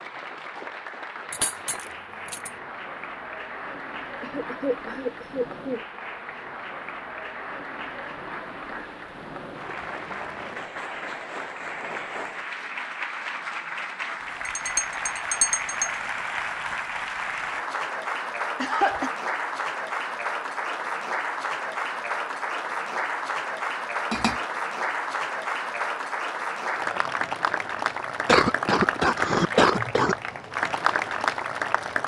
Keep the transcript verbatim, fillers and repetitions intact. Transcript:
(no speech)